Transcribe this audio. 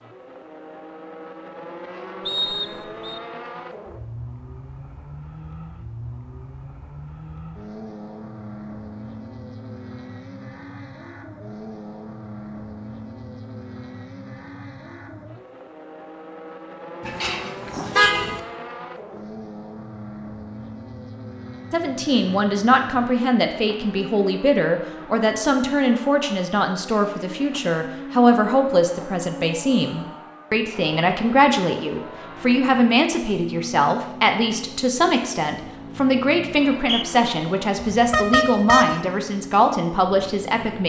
17. One does not comprehend that fate can be wholly bitter, or that some turn in fortune is not in store for the future, however hopeless the present may seem. Great thing, and I congratulate you, for you have emancipated yourself, at least to some extent, from the great fingerprint obsession which has possessed the legal mind ever since Galton published his epic